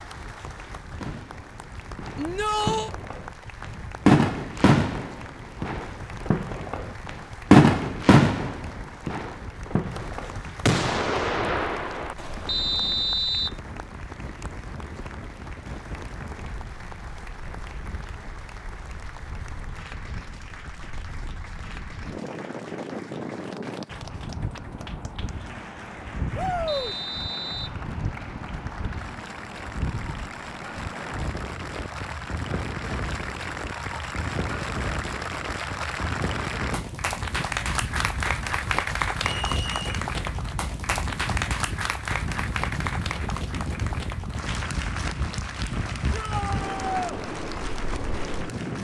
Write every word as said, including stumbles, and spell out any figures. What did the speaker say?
No!